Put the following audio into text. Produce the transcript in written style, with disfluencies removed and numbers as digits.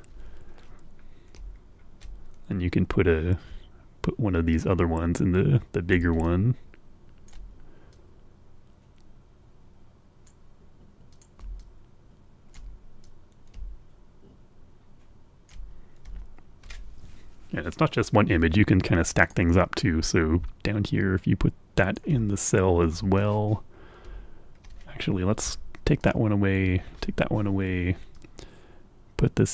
And you can put one of these other ones in the bigger one. And it's not just one image, you can kind of stack things up too. So down here, if you put that in the cell as well. Actually, let's take that one away, put this